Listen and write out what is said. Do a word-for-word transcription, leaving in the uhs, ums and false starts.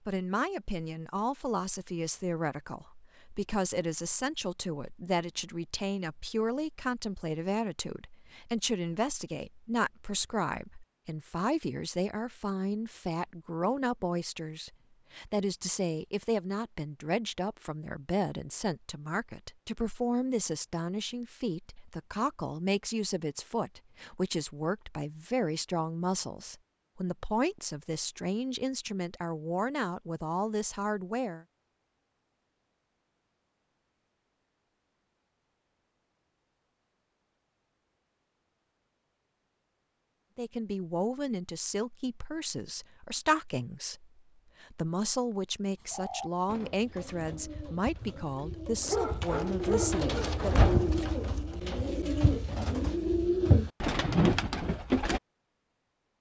But in my opinion, all philosophy is theoretical, because it is essential to it that it should retain a purely contemplative attitude, and should investigate, not prescribe. In five years they are fine, fat, grown-up oysters. That is to say, if they have not been dredged up from their bed and sent to market. To perform this astonishing feat, the cockle makes use of its foot, which is worked by very strong muscles. When the points of this strange instrument are worn out with all this hard wear, they can be woven into silky purses or stockings. The muscle which makes such long anchor threads might be called the silkworm of the sea.